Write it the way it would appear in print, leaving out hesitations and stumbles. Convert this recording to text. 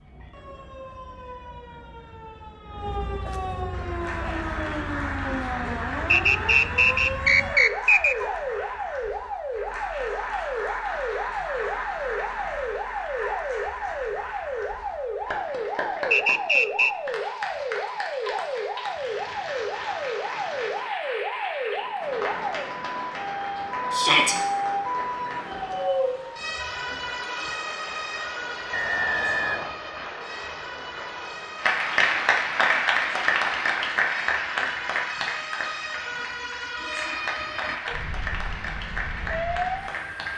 Shit!